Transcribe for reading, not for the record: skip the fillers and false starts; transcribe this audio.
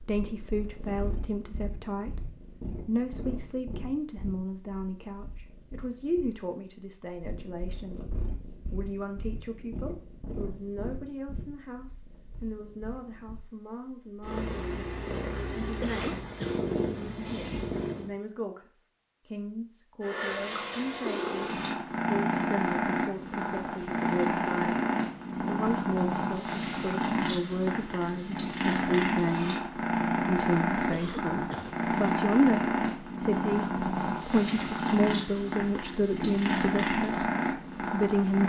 Dainty food failed to tempt his appetite. No sweet sleep came to him on his downy couch. "It was you who taught me to disdain adulation. Will you unteach your pupil?" There was nobody else in the house, and there was no other house for miles and miles away. His name was Glaucus. Kings, courtiers, and tradesmen all trembled before the professors at the bedside. And once more Glaucus quest for a worthy bride had proved vain, and turned his face home. "But yonder," said he, pointing to a small building which stood at the end of the vista, bidding him